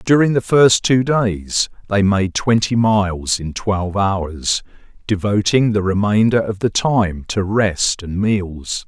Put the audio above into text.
During the first 2 days, they made 20 miles in 12 hours, devoting the remainder of the time to rest and meals.